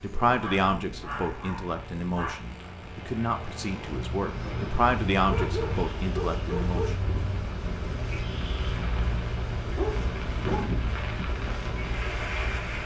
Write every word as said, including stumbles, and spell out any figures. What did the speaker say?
Deprived of the objects of both intellect and emotion, he could not proceed to his work. Deprived of the objects of both intellect and emotion.